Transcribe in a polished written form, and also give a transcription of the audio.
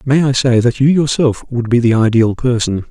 May I say that you yourself would be the ideal person.